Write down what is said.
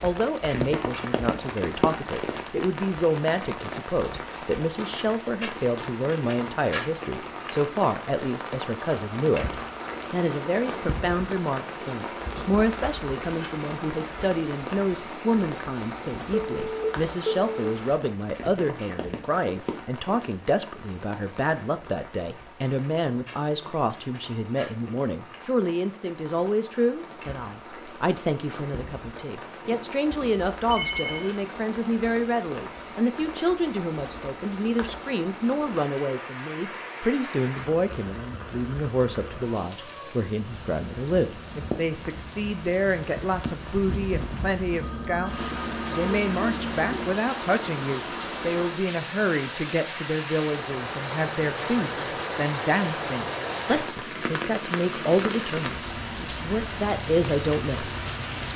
Although Ann Maples was not so very talkative, it would be romantic to suppose that Mrs. Shelfer had failed to learn my entire history, so far, at least, as her cousin knew it. "That is a very profound remark, sir, more especially coming from one who has studied and knows womankind so deeply." Mrs. Shelfer was rubbing my other hand and crying, and talking desperately about her bad luck that day, and a man with eyes crossed whom she had met in the morning. "Surely instinct is always true?" said I. "I'd thank you for another cup of tea. Yet, strangely enough, dogs generally make friends with me very readily, and the few children to whom I've spoken neither screamed nor run away from me." Pretty soon the boy came along, leading the horse up to the lodge where he and his grandmother lived. "If they succeed there and get lots of booty and plenty of scalps, they may march back without touching you. They will be in a hurry to get to their villages and have their feasts and dancing." Lester has got to make all the returns. What that is, I don't know.